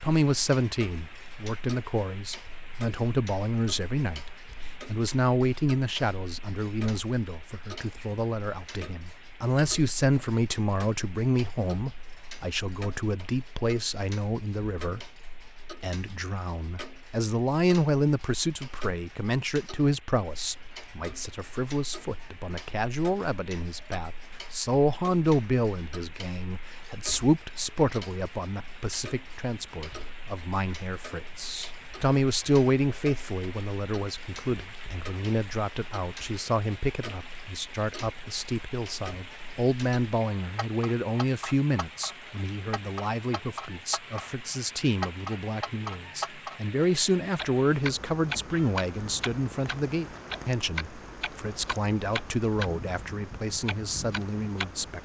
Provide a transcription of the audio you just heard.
Tommy was 17, worked in the quarries, went home to Bollingers every night, and was now waiting in the shadows under Lena's window for her to throw the letter out to him. "Unless you send for me tomorrow to bring me home, I shall go to a deep place I know in the river, and drown." As the lion while in the pursuit of prey commensurate to his prowess might set a frivolous foot upon a casual rabbit in his path, so Hondo Bill and his gang had swooped sportively upon the Pacific transport of Mynheer Fritz. Tommy was still waiting faithfully when the letter was concluded, and when Lena dropped it out she saw him pick it up and start up the steep hillside. Old man Ballinger had waited only a few minutes when he heard the lively hoofbeats of Fritz's team of little black mules, and very soon afterward his covered spring wagon stood in front of the gate. Attention! Fritz climbed out to the road after replacing his suddenly removed spectacles.